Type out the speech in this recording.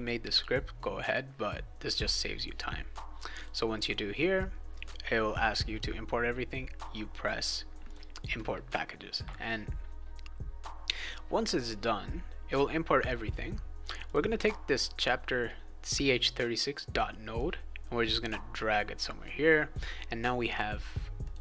made the script, go ahead, but this just saves you time. So once you do here, it will ask you to import everything. You press import packages, and once it's done, it will import everything. We're going to take this chapter ch36.node and we're just going to drag it somewhere here, and now we have